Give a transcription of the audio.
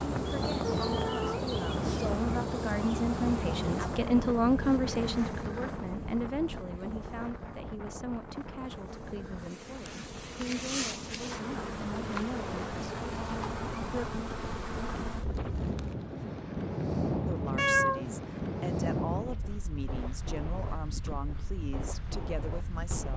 Forget all thoughts below, stolen about the gardens and plantations, get into long conversations with the workmen, and eventually, when he found that he was somewhat too casual to please his employer, he enjoined Rhett to listen up and let him know when he was spoiled. The large cities, and at all of these meetings General Armstrong pleased, together with myself,